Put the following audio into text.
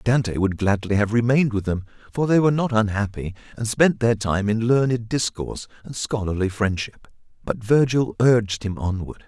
Dante would gladly have remained with them, for they were not unhappy and spent their time in learned discourse and scholarly friendship. But Virgil urged him onward.